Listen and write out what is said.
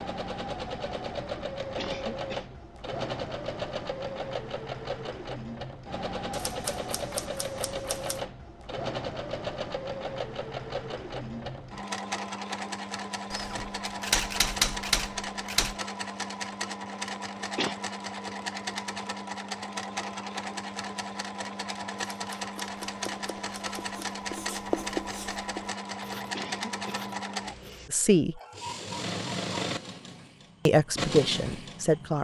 C. The expedition, said Clark.